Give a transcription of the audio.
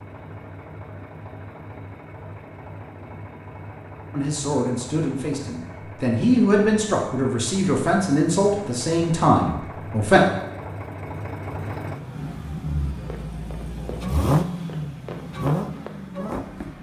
his sword and stood and faced him. Then he who had been struck would have received offense and insult at the same time. Offense.